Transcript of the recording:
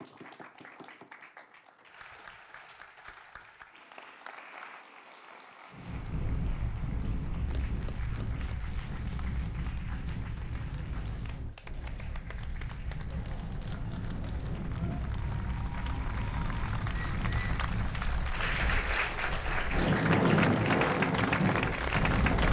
(no speech)